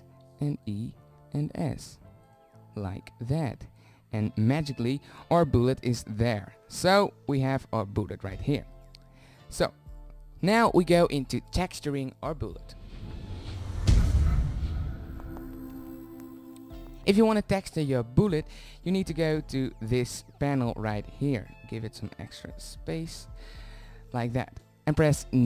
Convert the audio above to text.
and E and S. Like that. And magically our bullet is there. So we have our bullet right here. So now we go into texturing our bullet. If you want to texture your bullet, you need to go to this panel right here. Give it some extra space like that and press